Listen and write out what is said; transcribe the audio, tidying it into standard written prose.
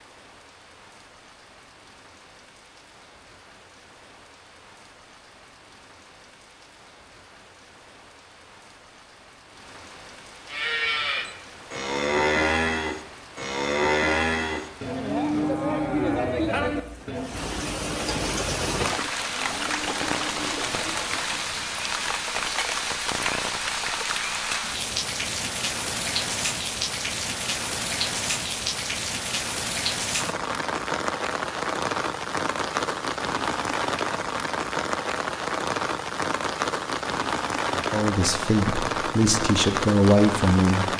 This film, please keep it away from me.